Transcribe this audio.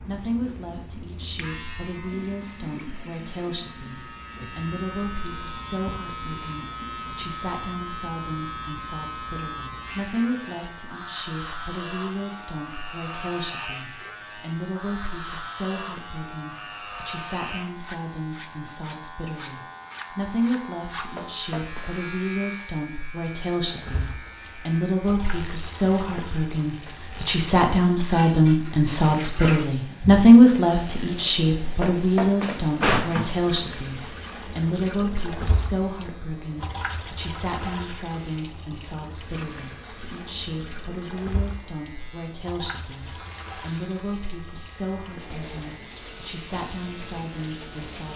Nothing was left to eat sheep but a wheeled stump where a till should be, and little Bo Peep was so heartbroken that she sat down beside him and sobbed bitterly. Nothing was left to eat sheep but a wheeled stump where a till should be, and little Bo Peep was so heartbroken that she sat down beside him and sobbed bitterly. Nothing was left to eat sheep but a wheeled stump where a till should be, and little Bo Peep was so heartbroken that she sat down beside them and sobbed bitterly. Nothing was left to eat sheep but a wheeled stump where a till should be, and little Bo Peep was so heartbroken that she sat down beside them and sobbed bitterly. To eat sheep but a wheeled stump where a till should be, and little Bo Peep was so heartbroken that she sat down beside them and sobbed